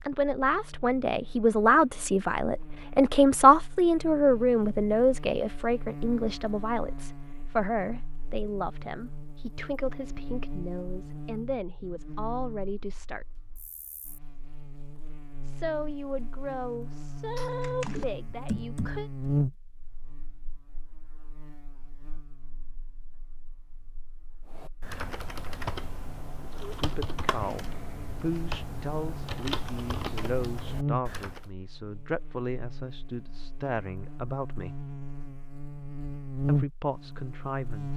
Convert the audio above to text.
And when at last one day he was allowed to see Violet, and came softly into her room with a nosegay of fragrant English double violets, for her, they loved him. He twinkled his pink nose, and then he was all ready to start. So you would grow so big that you could... Stupid cow, whose dull sleepy low startled me so dreadfully as I stood staring about me. Every pot's contrivance